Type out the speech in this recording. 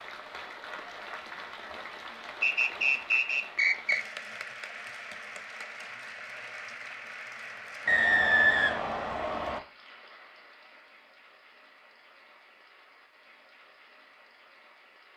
(no speech)